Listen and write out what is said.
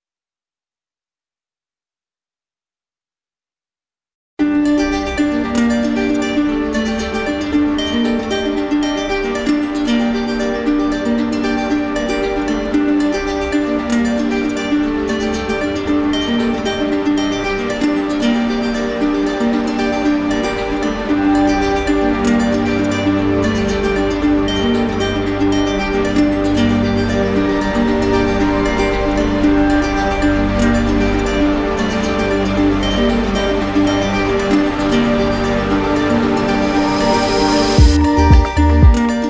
(no speech)